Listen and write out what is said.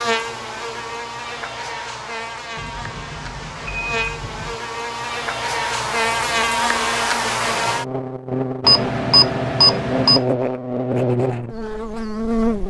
(no speech)